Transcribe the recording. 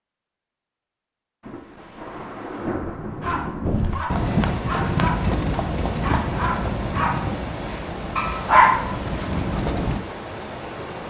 (no speech)